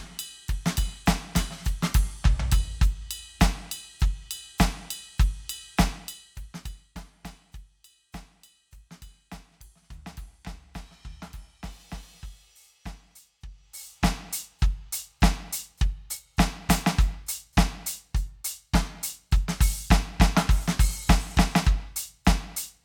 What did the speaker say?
(no speech)